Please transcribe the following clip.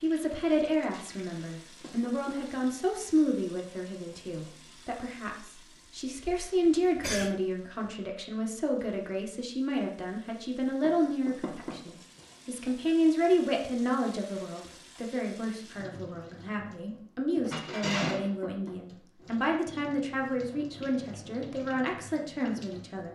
She was a petted heiress, remember, and the world had gone so smoothly with her hitherto that perhaps she scarcely endured calamity or contradiction with so good a grace as she might have done had she been a little nearer perfection. His companion's ready wit and knowledge of the world, the very worst part of the world, unhappily, amused the Anglo-Indian, and by the time the travelers reached Winchester, they were on excellent terms with each other.